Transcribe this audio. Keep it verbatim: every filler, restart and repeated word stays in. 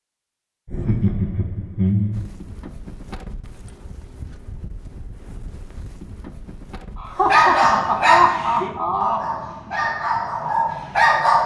(no speech)